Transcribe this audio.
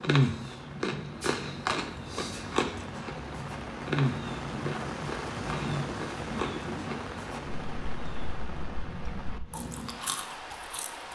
(no speech)